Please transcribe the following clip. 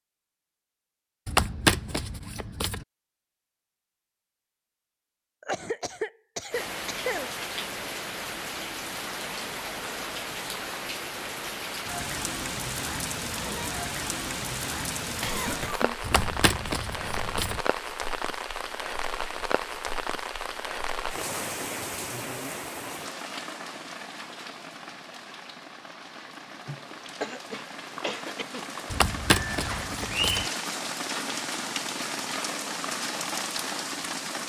(no speech)